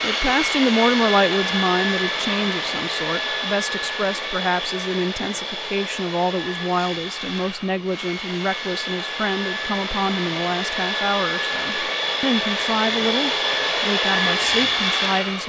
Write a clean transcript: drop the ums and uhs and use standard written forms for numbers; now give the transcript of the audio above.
It passed into Mortimer Lightwood's mind that a change of some sort, best expressed perhaps as an intensification of all that was wildest and most negligent and reckless in his friend, had come upon him in the last half-hour or so. And contrive a little, wake out of my sleep contriving